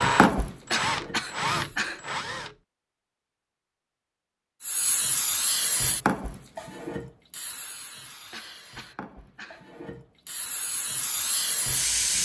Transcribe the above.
(no speech)